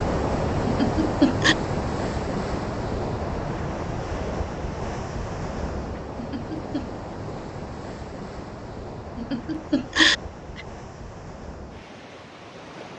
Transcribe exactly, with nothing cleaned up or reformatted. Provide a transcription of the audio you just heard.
(no speech)